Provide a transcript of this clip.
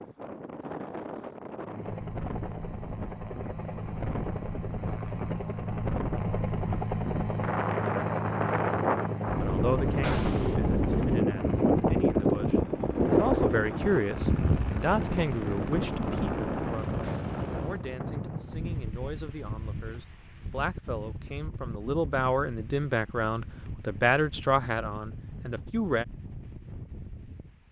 But although the kangaroo is as timid an animal as any in the bush, it is also very curious, and Dot's kangaroo wished to peep at the crocodile. More dancing to the singing and noise of the onlookers, Blackfellow came from the little bower in the dim background with a battered straw hat on, and a few rags